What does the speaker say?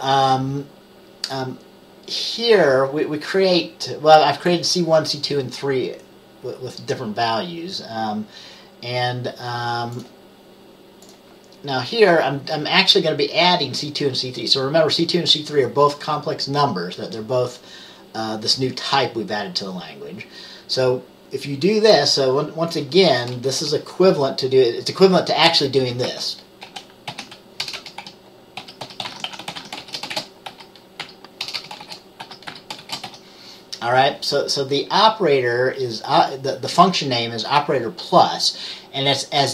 here we create, well, I've created C1, C2, and 3 with different values. Now here, I'm actually going to be adding C2 and C3. So remember, C2 and C3 are both complex numbers. That they're both this new type we've added to the language. So if you do this, so once again, this is equivalent to it's equivalent to actually doing this. All right. So the operator is the function name is operator plus, and it's as